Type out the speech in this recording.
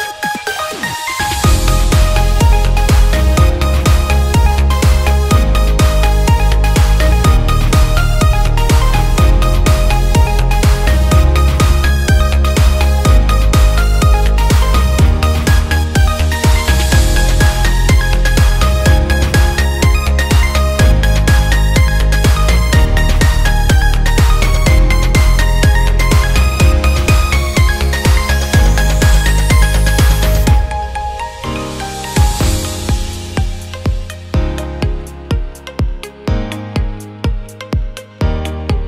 (no speech)